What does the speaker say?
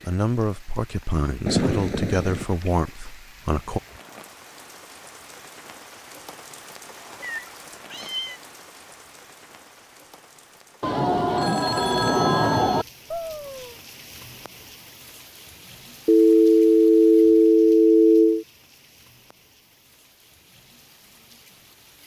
A number of porcupines huddled together for warmth on a cold.